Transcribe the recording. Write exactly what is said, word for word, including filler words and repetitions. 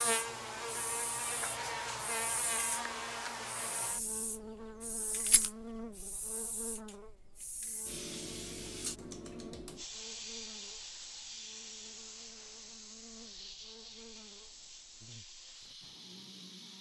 (no speech)